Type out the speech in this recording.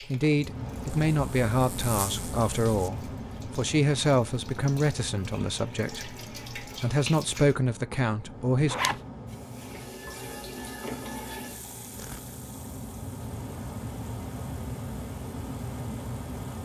Indeed, it may not be a hard task after all, for she herself has become reticent on the subject, and has not spoken of the Count or his...